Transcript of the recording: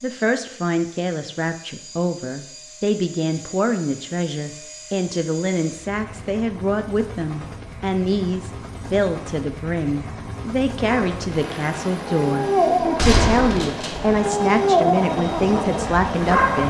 The first fine careless rapture over, they began pouring the treasure into the linen sacks they had brought with them, and these, filled to the brim, they carried to the castle door. To tell you, and I snatched a minute when things had slackened up a bit.